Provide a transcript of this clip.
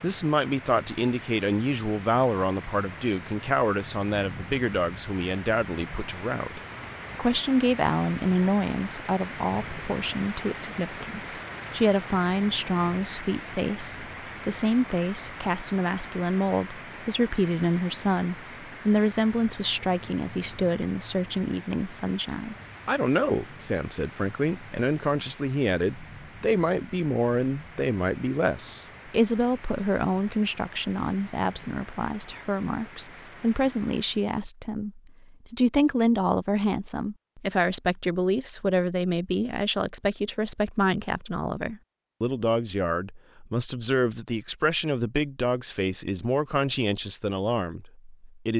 This might be thought to indicate unusual valor on the part of Duke and cowardice on that of the bigger dogs whom he undoubtedly put to rout. The question gave Alan an annoyance out of all proportion to its significance. She had a fine, strong, sweet face. The same face, cast in a masculine mold, was repeated in her son, and the resemblance was striking as he stood in the searching evening sunshine. "I don't know," Sam said frankly, and unconsciously he added, "They might be more and they might be less." Isabel put her own construction on his absent replies to her remarks, and presently she asked him, "Did you think Linda Oliver handsome?" "If I respect your beliefs, whatever they may be, I shall expect you to respect mine, Captain Oliver." Little Dog's Yard must observe that the expression of the big dog's face is more conscientious than alarmed. It is